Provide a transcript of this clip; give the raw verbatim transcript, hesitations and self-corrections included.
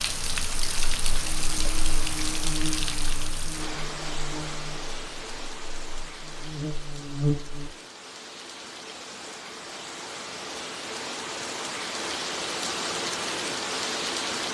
(no speech)